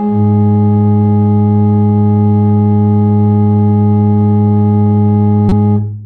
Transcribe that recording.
(no speech)